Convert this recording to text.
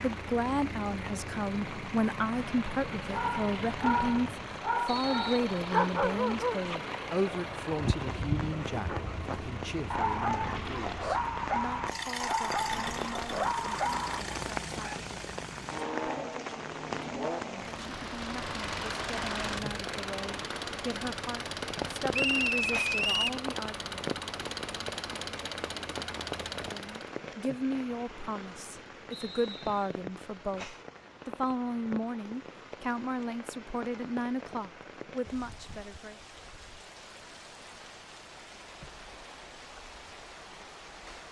The glad hour has come when I can part with it for a recompense far greater than the band's gold. Over at flaunted a Union Jack, fucking cheerful in the degrees. Not far but yet her heart stubbornly resisted all the argument. Give me your promise. It's a good bargain for both. The following morning, Count Marlanx reported at 9 o'clock with much better grace.